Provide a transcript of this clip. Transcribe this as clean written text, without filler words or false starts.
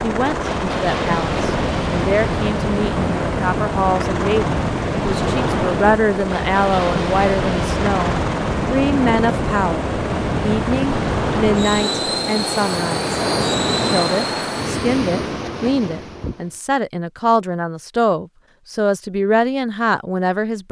He went into that palace, and there came to meet him in the copper halls a maiden, whose cheeks were redder than the aloe and whiter than the snow. 3 men of power, evening, midnight, and sunrise. Killed it, skinned it, cleaned it, and set it in a cauldron on the stove, so as to be ready and hot whenever his